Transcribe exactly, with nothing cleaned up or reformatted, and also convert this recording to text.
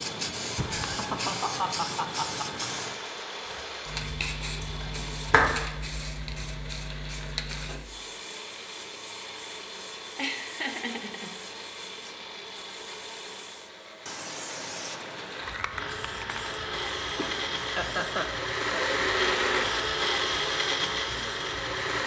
(no speech)